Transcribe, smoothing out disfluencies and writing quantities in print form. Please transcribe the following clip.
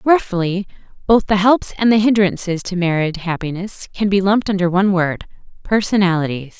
Roughly, both the helps and the hindrances to married happiness can be lumped under one word: personalities.